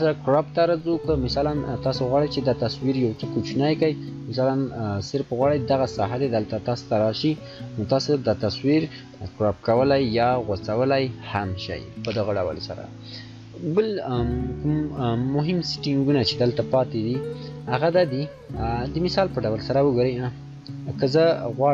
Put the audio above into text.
کراپ طرز وکړه. مثلا تاسو غواړئ چې د تصویر یو څه کوچنی کړئ، مثلا صرف غواړئ دغه ساحه دې دلته تاسو ته راشي، نو تاسو د تصویر کراپ کولی یا غوڅولی هم شئ په دغه ډول سره. بل مهم سیټینګونه چې دلته پاتې دي هغه دا دي، د مثال په ډول سره وګورئ. که زه غواړم